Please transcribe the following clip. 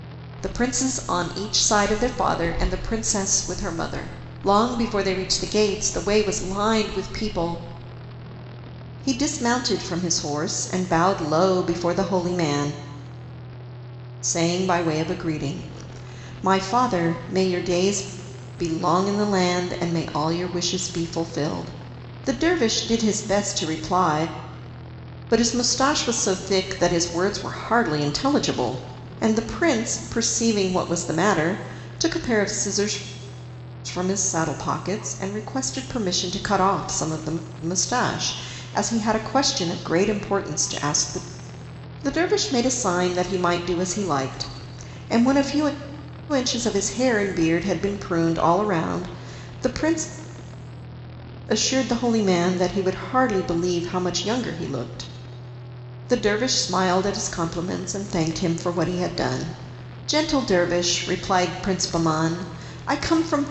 the princes on each side of their father, and the princess with her mother. Long before they reached the gates, the way was lined with people. He dismounted from his horse and bowed low before the holy man, saying by way of a greeting, "My father, may your days be long in the land, and may all your wishes be fulfilled." The dervish did his best to reply, but his moustache was so thick that his words were hardly intelligible, and the prince, perceiving what was the matter, took a pair of scissors from his saddle pockets and requested permission to cut off some of the moustache, as he had a question of great importance to ask. The dervish made a sign that he might do as he liked, and when a few inches of his hair and beard had been pruned all around, the prince assured the holy man that he would hardly believe how much younger he looked. The dervish smiled at his compliments and thanked him for what he had done. "Gentle dervish," replied Prince Bahman, "I come from